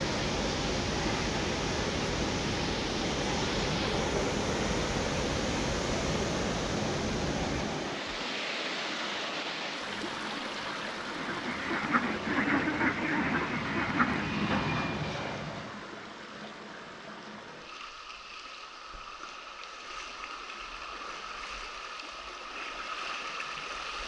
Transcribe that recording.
(no speech)